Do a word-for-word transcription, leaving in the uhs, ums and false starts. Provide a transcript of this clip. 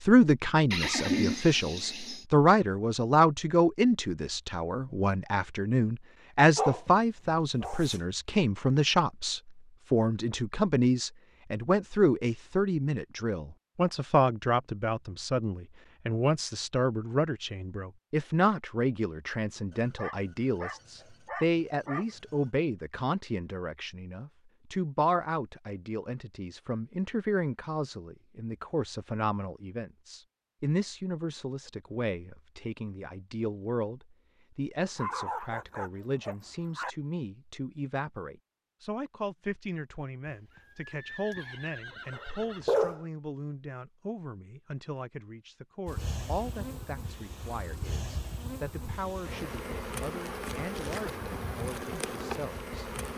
Through the kindness of the officials, the rider was allowed to go into this tower one afternoon as the five thousand prisoners came from the shops, formed into companies, and went through a thirty-minute drill. Once a fog dropped about them suddenly, and once the starboard rudder chain broke. If not regular transcendental idealists, they at least obey the Kantian direction enough to bar out ideal entities from interfering causally in the course of phenomenal events. In this universalistic way of taking the ideal world, the essence of practical religion seems to me to evaporate. So I called fifteen or twenty men to catch hold of the netting and pull the struggling balloon down over me until I could reach the cord. All that the facts require is that the power should be both other and larger than our selves.